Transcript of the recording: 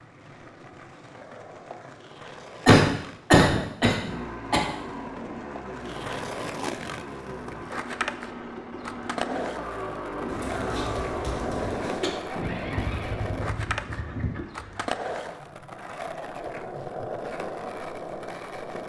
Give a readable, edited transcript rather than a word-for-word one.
(no speech)